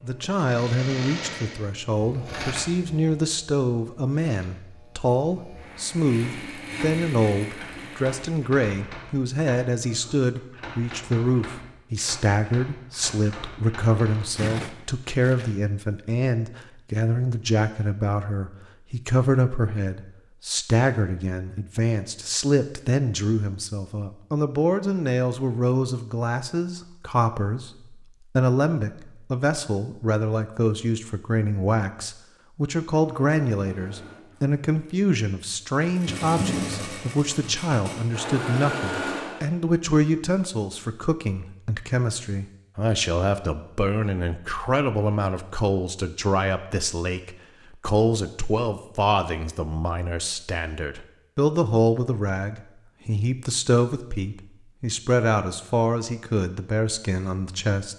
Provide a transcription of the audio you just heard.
The child, having reached the threshold, perceives near the stove a man, tall, smooth, thin and old, dressed in gray, whose head, as he stood, reached the roof. He staggered, slipped, recovered himself, took care of the infant, and, gathering the jacket about her, he covered up her head, staggered again, advanced, slipped, then drew himself up. On the boards and nails were rows of glasses, coppers, an alembic, a vessel rather like those used for graining wax, which are called granulators, and a confusion of strange objects of which the child understood nothing, and which were utensils for cooking and chemistry. I shall have to burn an incredible amount of coals to dry up this lake. Coals at 12 farthings, the miner's standard. Filled the hole with a rag, he heaped the stove with peat, he spread out as far as he could the bearskin on the chest,